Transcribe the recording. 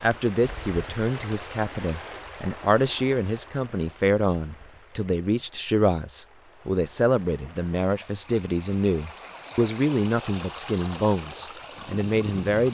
After this he returned to his capital, and Ardashir and his company fared on, till they reached Shiraz, where they celebrated the marriage festivities anew. It was really nothing but skin and bones, and it made him very